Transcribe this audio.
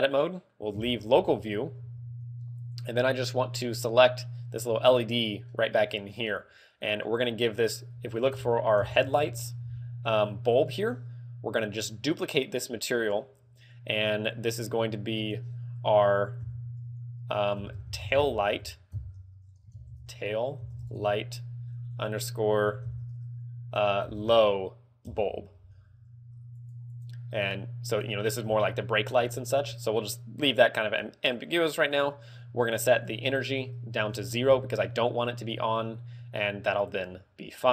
edit mode, we'll leave local view, and then I just want to select this little LED right back in here. And we're going to give this, if we look for our headlights bulb here, we're going to just duplicate this material, and this is going to be our tail light underscore low bulb. And so, you know, this is more like the brake lights and such. So we'll just leave that kind of ambiguous right now. We're going to set the energy down to 0 because I don't want it to be on, and that'll then be fine.